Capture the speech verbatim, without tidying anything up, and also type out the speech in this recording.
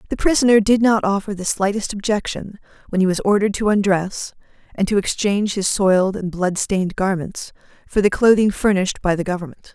The prisoner did not offer the slightest objection when he was ordered to undress and to exchange his soiled and blood-stained garments for the clothing furnished by the government.